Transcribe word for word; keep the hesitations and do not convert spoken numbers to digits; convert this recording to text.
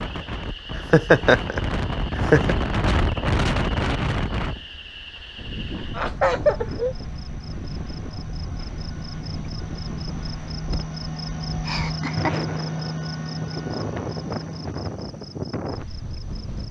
(no speech)